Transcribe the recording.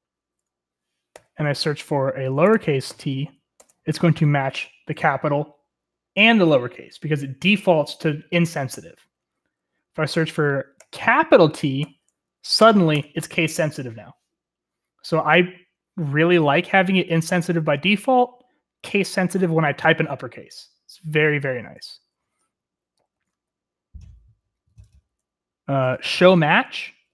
and I search for a lowercase t, it's going to match the capital and the lowercase because it defaults to insensitive. If I search for capital T, suddenly it's case sensitive now. So I really like having it insensitive by default, case sensitive when I type in uppercase. It's very, very nice. Show match.